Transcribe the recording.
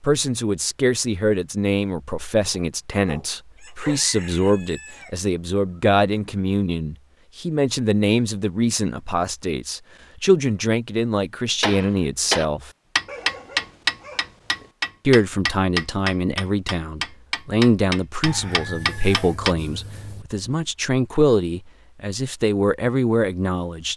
Persons who had scarcely heard its name were professing its tenets. Priests absorbed it as they absorbed God in communion. He mentioned the names of the recent apostates. Children drank it in like Christianity itself. Appeared from time to time in every town, laying down the principles of the papal claims with as much tranquility as if they were everywhere acknowledged.